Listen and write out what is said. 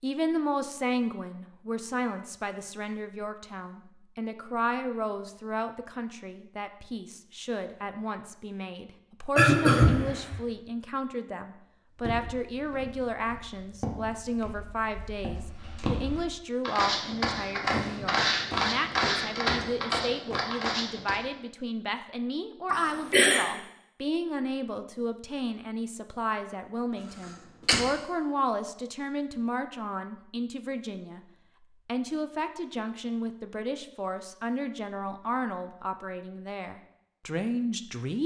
Even the most sanguine were silenced by the surrender of Yorktown, and a cry arose throughout the country that peace should at once be made. A portion of the English fleet encountered them, but after irregular actions lasting over 5 days, the English drew off and retired from New York. In that case, I believe the estate will either be divided between Beth and me, or I will get it all. Being unable to obtain any supplies at Wilmington, Lord Cornwallis determined to march on into Virginia and to effect a junction with the British force under General Arnold operating there. Strange dream?